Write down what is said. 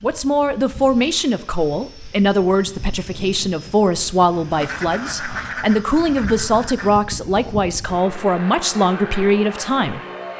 What's more, the formation of coal, in other words, the petrification of forests swallowed by floods, and the cooling of basaltic rocks likewise call for a much longer period of time.